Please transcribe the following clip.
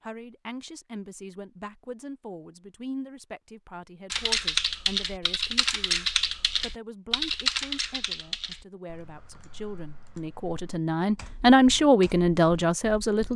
hurried, anxious embassies went backwards and forwards between the respective party headquarters and the various committee rooms, but there was blank ignorance everywhere as to the whereabouts of the children. Only 8:45, and I'm sure we can indulge ourselves a little